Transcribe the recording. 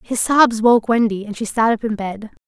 His sobs woke Wendy, and she sat up in bed.